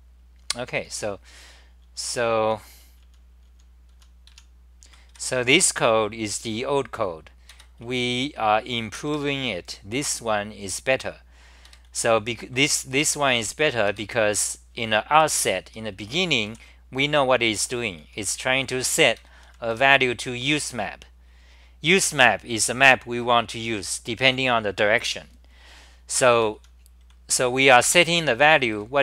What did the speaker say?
Okay, so this code is the old code. We are improving it. This one is better. So this one is better because in the outset, in the beginning, we know what it's doing. It's trying to set a value to useMap. UseMap is a map we want to use depending on the direction. So we are setting the value. What